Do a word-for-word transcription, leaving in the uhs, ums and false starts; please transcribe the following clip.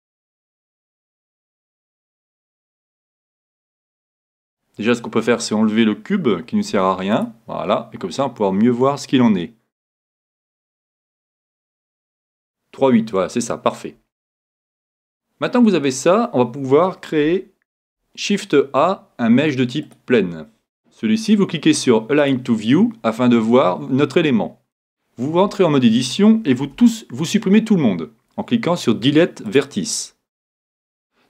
Déjà, ce qu'on peut faire, c'est enlever le cube qui ne sert à rien. Voilà, et comme ça, on va pouvoir mieux voir ce qu'il en est. trois, huit, voilà, c'est ça, parfait. Maintenant que vous avez ça, on va pouvoir créer Shift A, un mesh de type plane. Celui-ci, vous cliquez sur Align to View afin de voir notre élément. Vous rentrez en mode édition et vous, tous, vous supprimez tout le monde en cliquant sur Delete Vertice.